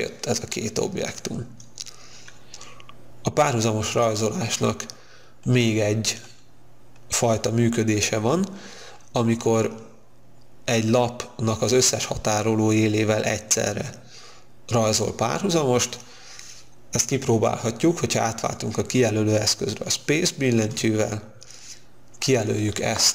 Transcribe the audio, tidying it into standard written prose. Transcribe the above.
jött ez a két objektum. A párhuzamos rajzolásnak még egy fajta működése van, amikor egy lapnak az összes határoló élével egyszerre rajzol párhuzamost. Ezt kipróbálhatjuk, hogyha átváltunk a kijelölő eszközre a Space billentyűvel, kijelöljük ezt